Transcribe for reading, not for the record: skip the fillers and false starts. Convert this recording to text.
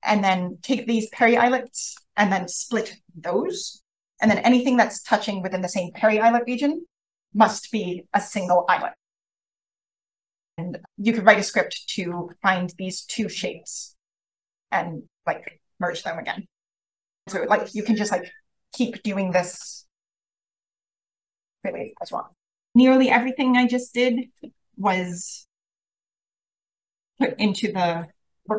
and then take these peri-islets and then split those. And then anything that's touching within the same peri-islet region must be a single islet. And you could write a script to find these two shapes and like merge them again. So like you can just like keep doing this really as well. Nearly everything I just did was put into the